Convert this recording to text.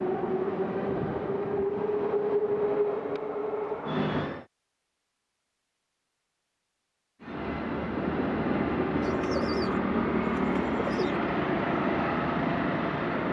(no speech)